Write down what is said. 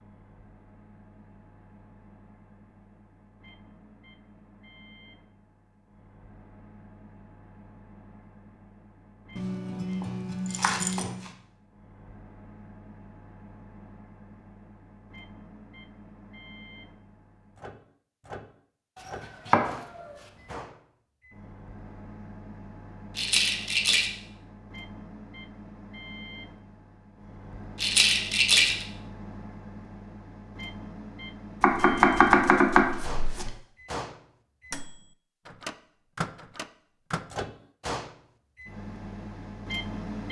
(no speech)